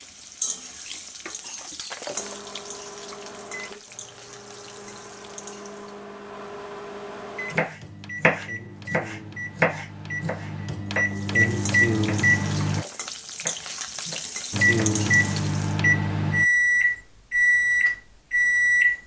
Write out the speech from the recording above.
(no speech)